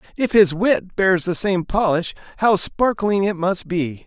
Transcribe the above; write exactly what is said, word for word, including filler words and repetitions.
If his wit bears the same polish, how sparkling it must be!